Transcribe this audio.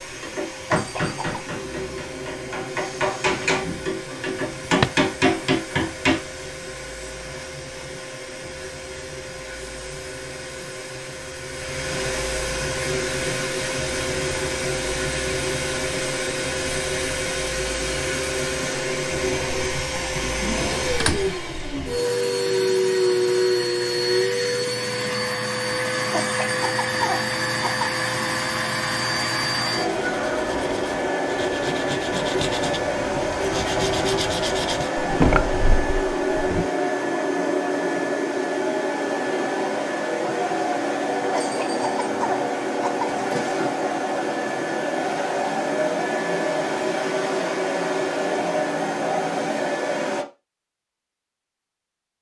(no speech)